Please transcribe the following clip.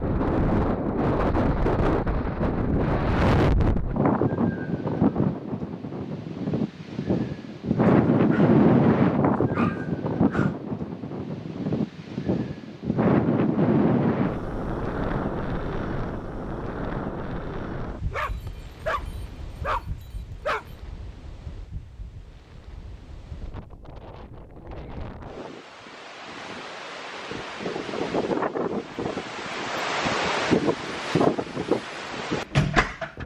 (no speech)